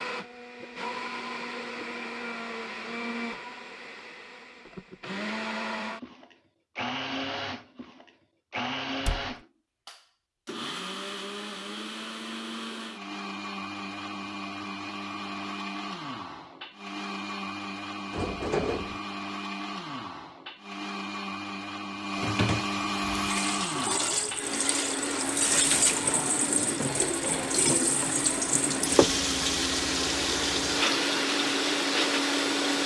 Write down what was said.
(no speech)